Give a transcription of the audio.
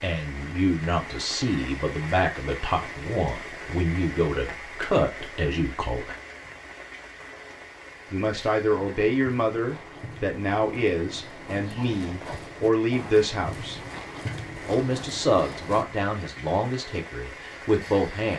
and you not to see but the back of the top one when you go to cut, as you call it. You must either obey your mother, that now is, and me, or leave this house. Old Mr. Suggs brought down his longest hickory with both hands.